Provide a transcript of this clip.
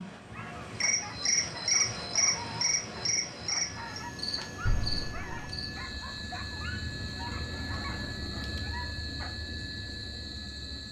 (no speech)